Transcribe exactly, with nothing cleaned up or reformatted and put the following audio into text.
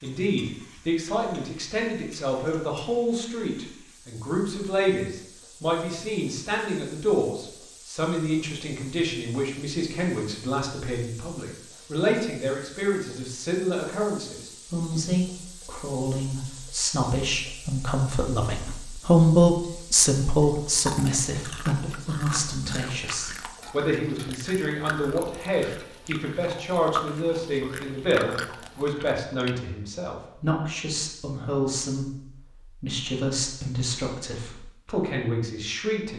Indeed, the excitement extended itself over the whole street, and groups of ladies might be seen standing at the doors, some in the interesting condition in which Missus Kenwigs had last appeared in public, relating their experiences of similar occurrences. Clumsy, crawling, snobbish and comfort-loving. Humble, simple, submissive and ostentatious. Whether he was considering under what head he could best charge the nursling in the bill was best known to himself. Noxious, unwholesome, mischievous and destructive. Poor Kenwigs shrieked